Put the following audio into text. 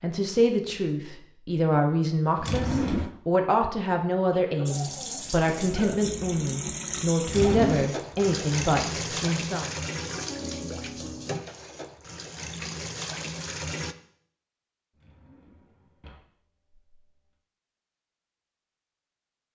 And to say the truth, either our reason mocks us, or it ought to have no other aim, but our contentment only, nor to endeavour anything but himself.